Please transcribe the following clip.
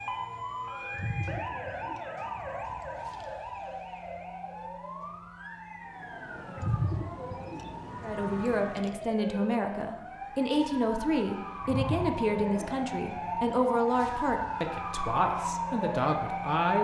Over Europe and extended to America. In 1803, it again appeared in this country, and over a large part. Like twice, and the dog with eyes.